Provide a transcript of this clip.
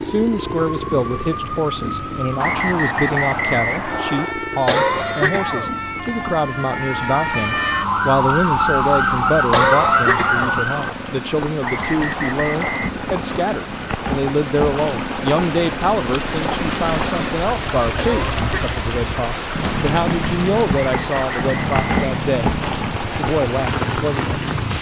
Soon the square was filled with hitched horses, and an auctioneer was bidding off cattle, sheep, hogs, and horses to the crowd of mountaineers about him, while the women sold eggs and butter and bought things for use at home. The children of the two who learned had scattered, and they lived there alone. Young Dave Palaver thinks you found something else, Barb, too, chuckled the Red Fox. But how did you know that I saw the Red Fox that day? The boy laughed pleasantly.